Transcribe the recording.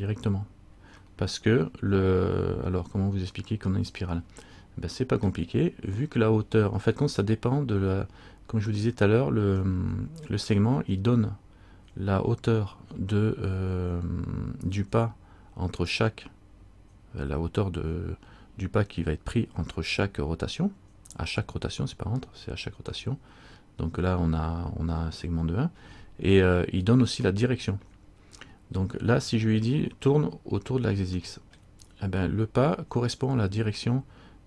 directement. Parce que alors comment vous expliquer qu'on a une spirale? Ben, c'est pas compliqué, vu que la hauteur, en fait, quand ça dépend de la, comme je vous disais tout à l'heure, le segment, il donne la hauteur du pas entre chaque, la hauteur du pas qui va être pris entre chaque rotation. À chaque rotation, c'est pas entre, c'est à chaque rotation. Donc là, on a un segment de 1, et il donne aussi la direction. Donc là, si je lui dis tourne autour de l'axe des X, eh ben, le pas correspond à la direction